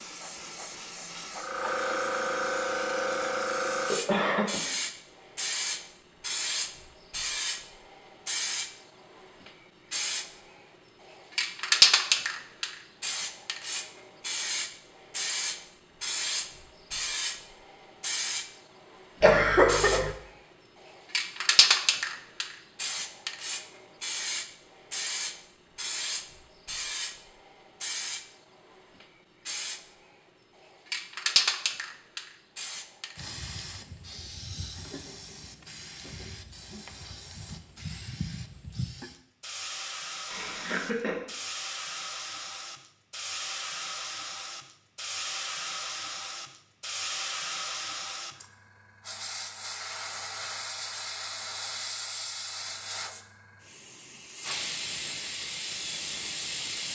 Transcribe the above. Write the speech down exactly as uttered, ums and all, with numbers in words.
(no speech)